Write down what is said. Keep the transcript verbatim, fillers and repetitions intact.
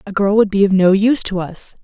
A girl would be of no use to us.